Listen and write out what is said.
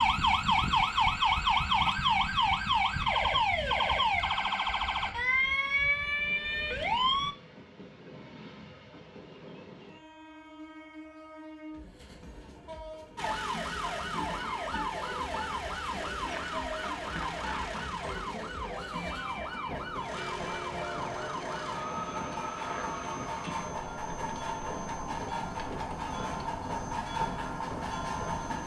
(no speech)